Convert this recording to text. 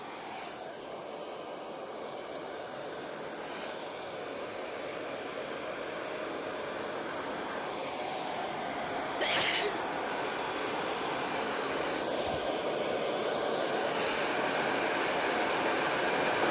(no speech)